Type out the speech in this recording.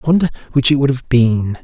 Wonder which it would have been.